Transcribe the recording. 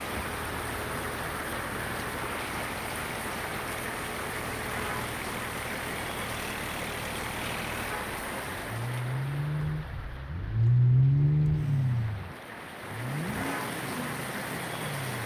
(no speech)